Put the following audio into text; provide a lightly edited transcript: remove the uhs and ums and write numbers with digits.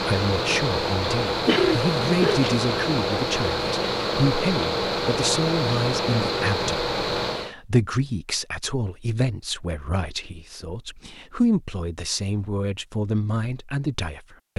I'm not sure, indeed. He greatly disagreed with the Chinese, who held that the soul lies in the abdomen. The Greeks at all events were right, he thought, who employed the same word for the mind and the diaphragm.